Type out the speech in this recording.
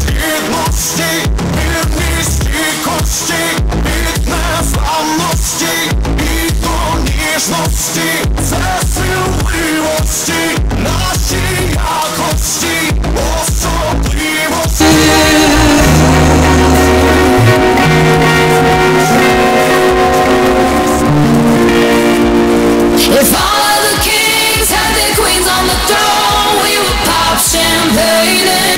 Piękności, mistykości, piękne flamności i konieczności, zesył miłości, naszej jakości, osobliwości. If all of the kings had their queens on the throne, we would pop champagne and